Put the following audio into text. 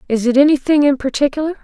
Is it anything in particular?